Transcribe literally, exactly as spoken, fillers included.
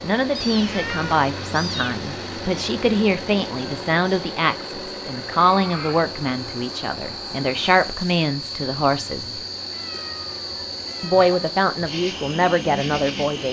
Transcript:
None of the teams had come by for some time, but she could hear faintly the sound of the axes and the calling of the workmen to each other, and their sharp commands to the horses. The boy with the fountain of youth will never get another boy baby.